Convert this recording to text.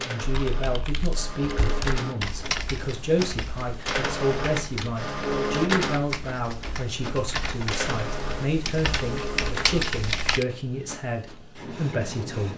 and Julia Bell did not speak for 3 months because Josie Pye had told Bessie Wright that Julia Bell's bow when she got up to recite made her think of a chicken jerking its head, and Bessie told